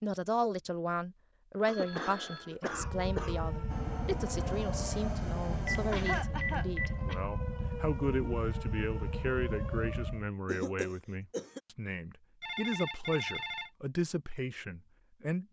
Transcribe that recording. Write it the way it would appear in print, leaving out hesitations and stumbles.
"Not at all, little one," rather impatiently exclaimed the other. Little Citrinus seemed to know so very little, indeed. "Well, how good it was to be able to carry that gracious memory away with me. It's named. It is a pleasure, a dissipation, and